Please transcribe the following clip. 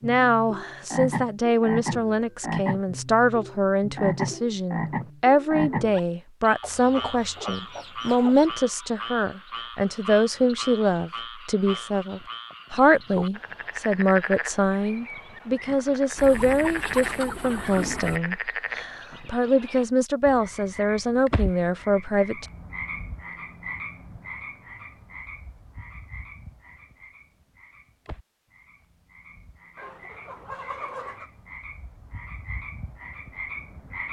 Now, since that day when Mr. Lennox came and startled her into a decision, every day brought some question, momentous to her and to those whom she loved, to be settled. "Partly," said Margaret, sighing, "because it is so very different from Hurlstone. Partly because Mr. Bell says there is an opening there for a private